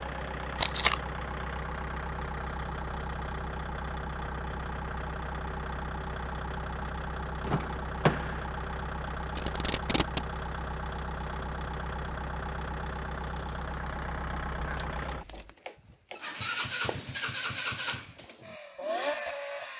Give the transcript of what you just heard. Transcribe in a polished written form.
(no speech)